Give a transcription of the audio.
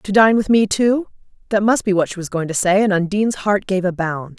To dine with me, too? That must be what she was going to say, and Undine's heart gave a bound.